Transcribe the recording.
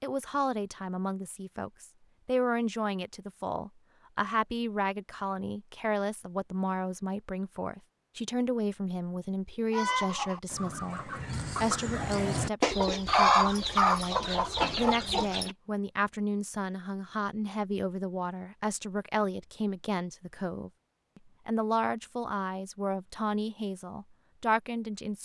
It was holiday time among the sea folks. They were enjoying it to the full. A happy, ragged colony, careless of what the morrows might bring forth. She turned away from him with an imperious gesture of dismissal. Esterbrook Elliott stepped forward and caught one firm white wrist. The next day, when the afternoon sun hung hot and heavy over the water, Esterbrook Elliott came again to the cove. And the large, full eyes were of tawny hazel, darkened into